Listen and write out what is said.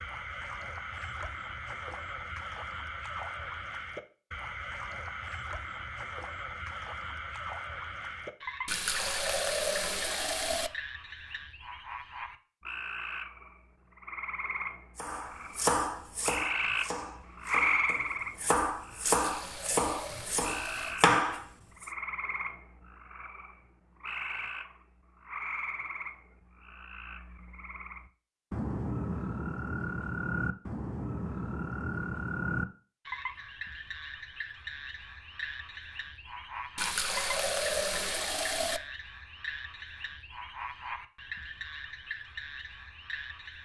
(no speech)